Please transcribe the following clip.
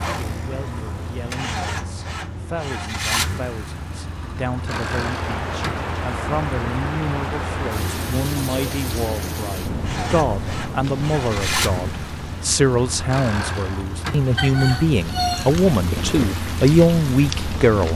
your welcome yelling heads, thousands and thousands, down to the very beach, and from their innumerable flows one mighty war cry, God and the Mother of God. Cyril's hounds were losing a human being, a woman too, a young weak girl.